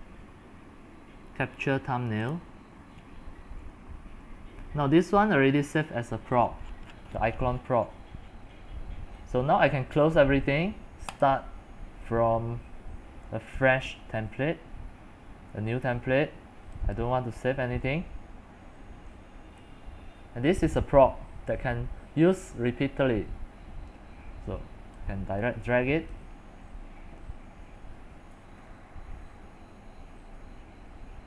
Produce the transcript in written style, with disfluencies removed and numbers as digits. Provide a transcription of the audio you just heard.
capture thumbnail. Now this one already saved as a prop, the icon prop. So now I can close everything, start from a fresh template, a new template. I don't want to save anything. And this is a prop that can use repeatedly. So I can drag it.